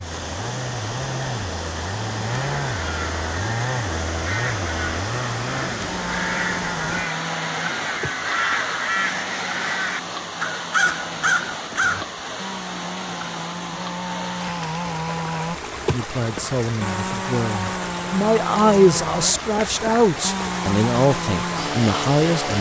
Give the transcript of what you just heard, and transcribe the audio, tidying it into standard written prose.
replied sullenly the foot-boy. "My eyes are scratched out." "And in all things, in the highest and